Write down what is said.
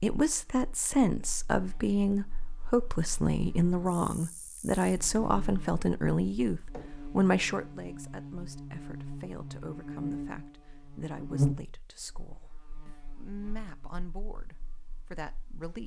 It was that sense of being hopelessly in the wrong that I had so often felt in early youth, when my short legs' utmost effort failed to overcome the fact that I was late to school. Map on board for that relief.